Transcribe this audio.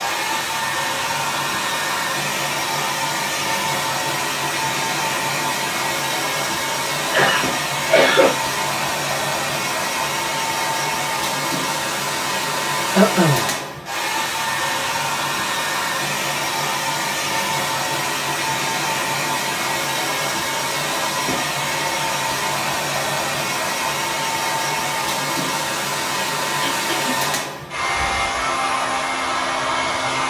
(no speech)